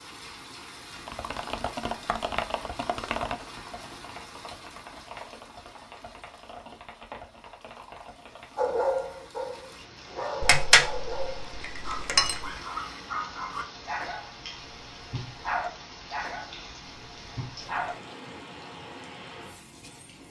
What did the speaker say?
(no speech)